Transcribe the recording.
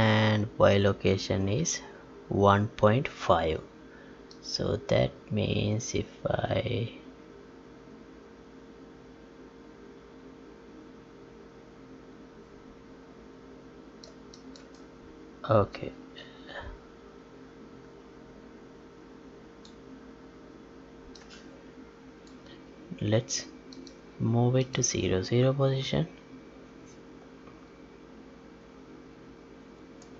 and y location is 1.5. so that means if I okay, let's move it to 0, 0 position.